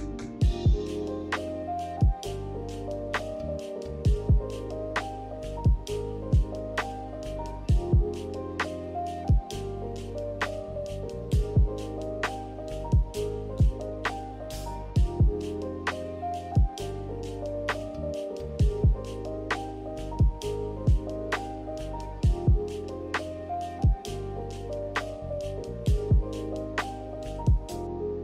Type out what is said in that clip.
(no speech)